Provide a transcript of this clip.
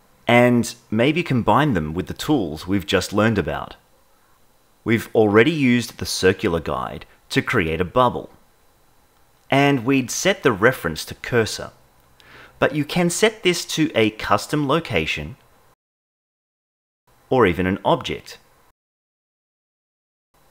and maybe combine them with the tools we've just learned about. We've already used the circular guide to create a bubble. And we'd set the reference to cursor. But you can set this to a custom location or even an object.